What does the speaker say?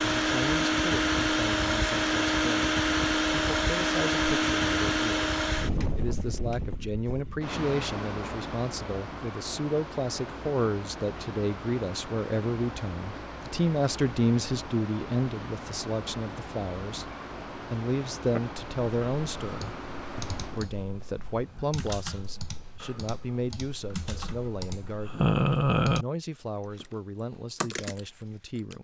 Arrange to put it in 5 It is this lack of genuine appreciation that is responsible for the pseudo-classic horrors that today greet us wherever we turn. The tea master deems his duty ended with the selection of the flowers, and leaves them to tell their own story. Ordained that white plum blossoms should not be made use of when snow lay in the garden. Noisy flowers were relentlessly banished from the tea room.